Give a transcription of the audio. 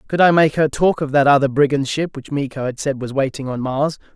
Could I make her talk of that other brigand ship which Miko had said was waiting on Mars,